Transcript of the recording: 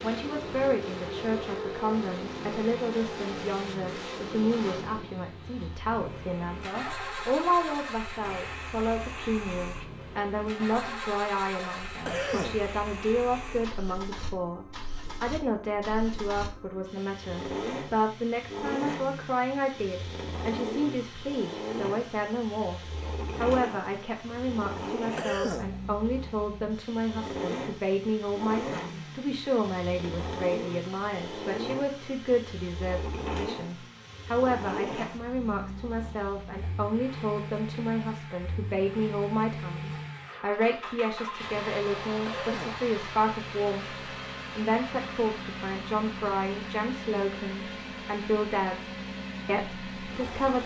When she was buried in the church of the convent, at a little distance yonder, if the moon was up you might see the towers, remember, all my lord vassals followed the funeral, and there was not a dry eye among them, for she had done a deal of good among the poor. I did not dare then to ask what was the matter, but the next time I saw her crying I did, and she seemed displeased, so I said no more. However, I kept my remarks to myself, and only told them to my husband, who bade me hold my tongue. To be sure, my lady was greatly admired, but she was too good to deserve suspicion. However, I kept my remarks to myself, and only told them to my husband, who bade me hold my tongue. I raked the ashes together a little, just to free a spark of warmth, and then set forth to find John Fry, Jem Slocum, and Bill Dabb. Yet, discovered